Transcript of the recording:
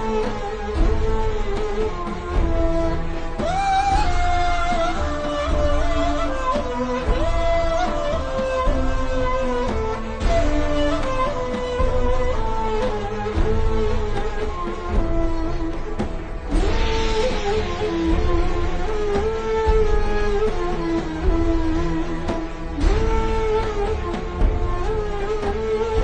(no speech)